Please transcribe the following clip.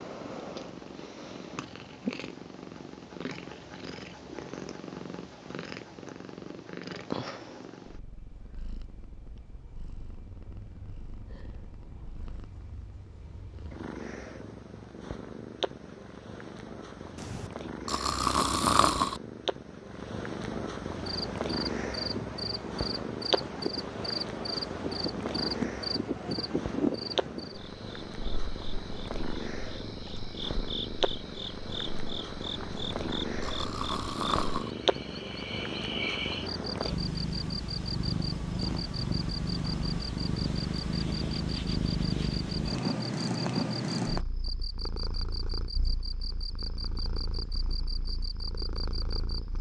(no speech)